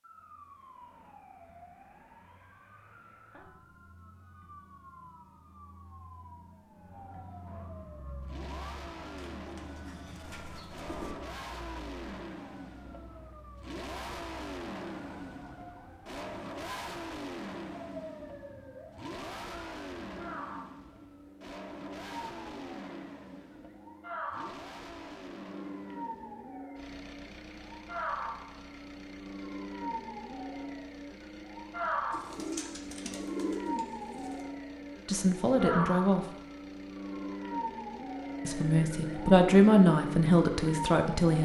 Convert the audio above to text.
And followed it and drove off. For mercy, but I drew my knife and held it to his throat until he had